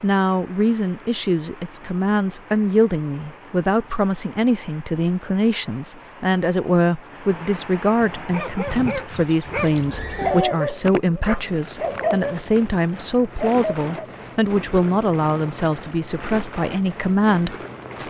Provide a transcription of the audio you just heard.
Now reason issues its commands unyieldingly, without promising anything to the inclinations, and, as it were, with disregard and contempt for these claims, which are so impetuous, and at the same time so plausible, and which will not allow themselves to be suppressed by any command.